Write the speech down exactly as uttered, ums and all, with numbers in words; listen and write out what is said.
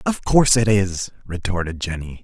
Of course it is, retorted Jenny.